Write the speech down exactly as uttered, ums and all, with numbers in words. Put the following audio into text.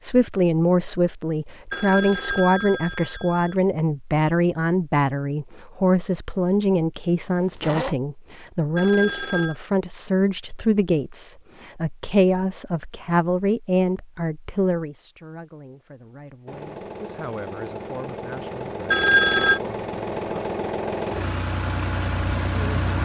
Swiftly and more swiftly, crowding squadron after squadron and battery on battery, horses plunging and caissons jolting. The remnants from the front surged through the gates, a chaos of cavalry and artillery struggling for the right of way. This, however, is a form of national